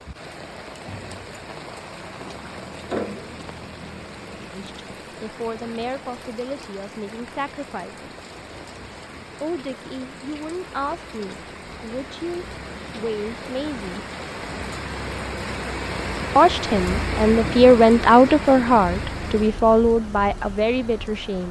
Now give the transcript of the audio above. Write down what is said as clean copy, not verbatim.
Before the mere possibility of making sacrifices. Oh, Dickie, you wouldn't ask me, would you? Wailed Maisie. Watched him, and the fear went out of her heart, to be followed by a very bitter shame